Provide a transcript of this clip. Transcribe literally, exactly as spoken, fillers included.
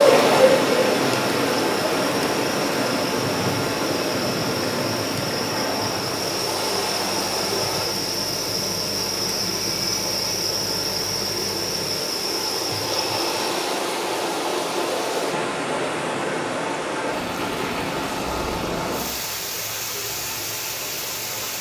(no speech)